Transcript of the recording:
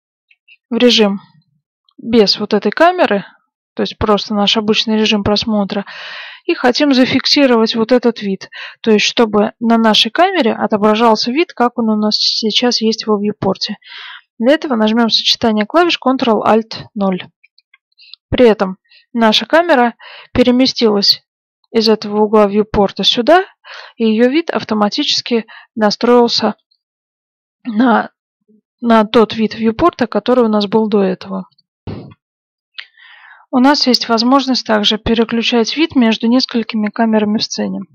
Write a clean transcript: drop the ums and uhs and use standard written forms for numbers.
в режим без вот этой камеры, то есть просто наш обычный режим просмотра, и хотим зафиксировать вот этот вид, то есть чтобы на нашей камере отображался вид, как он у нас сейчас есть во вьюпорте. Для этого нажмем сочетание клавиш Ctrl-Alt-0. При этом наша камера переместилась из этого угла вьюпорта сюда, и ее вид автоматически настроился на тот вид вьюпорта, который у нас был до этого. У нас есть возможность также переключать вид между несколькими камерами в сцене.